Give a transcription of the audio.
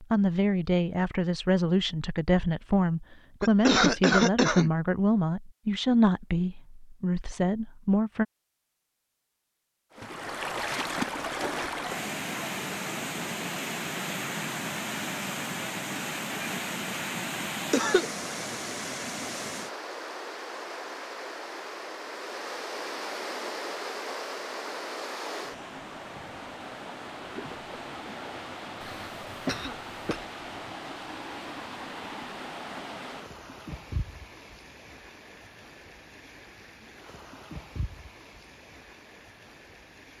On the very day after this resolution took a definite form, Clemence received a letter from Margaret Wilmot. "You shall not be," Ruth said, more firmly.